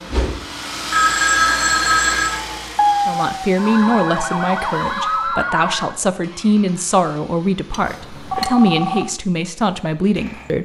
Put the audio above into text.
Shall not fear me, nor lessen my courage, but thou shalt suffer teen and sorrow, or we depart. But tell me in haste who may staunch my bleeding.